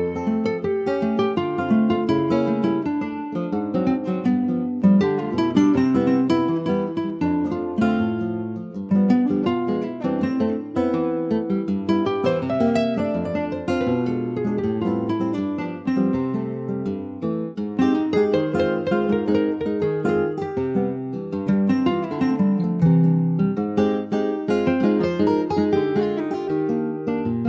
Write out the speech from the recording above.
(no speech)